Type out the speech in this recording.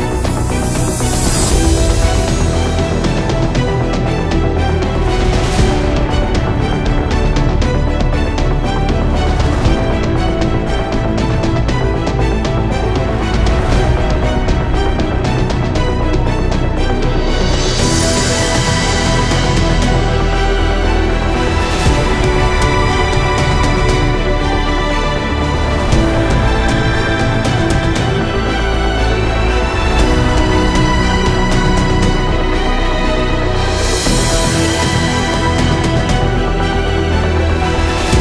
(no speech)